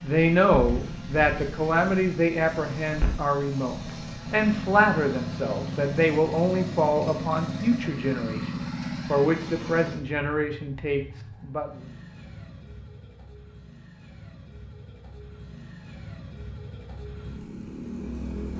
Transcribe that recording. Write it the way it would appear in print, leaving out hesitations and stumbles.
They know that the calamities they apprehend are remote, and flatter themselves that they will only fall upon future generations, for which the present generation takes but little.